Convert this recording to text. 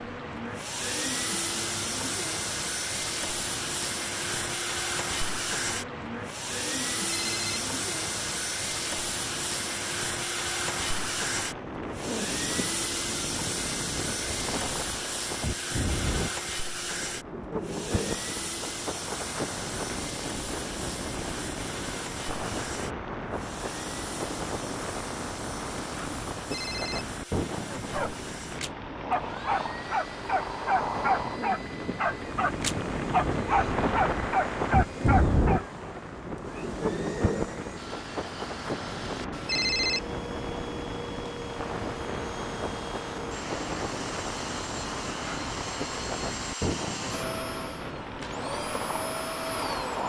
(no speech)